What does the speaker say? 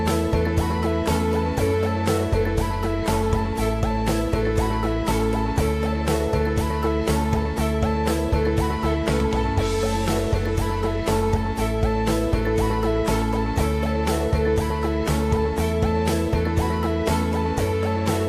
(no speech)